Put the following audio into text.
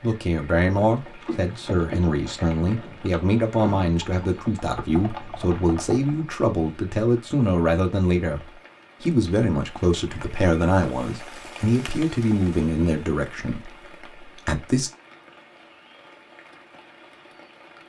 "Look here, Barrymore," said Sir Henry sternly, "we have made up our minds to have the truth out of you, so it will save you trouble to tell it sooner rather than later." He was very much closer to the pair than I was, and he appeared to be moving in their direction. At this